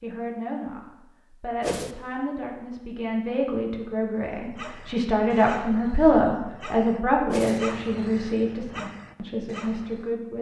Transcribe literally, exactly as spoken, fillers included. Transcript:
She heard no knock, but at the time the darkness began vaguely to grow gray, she started up from her pillow as abruptly as if she had received a summons of Mister Goodwin.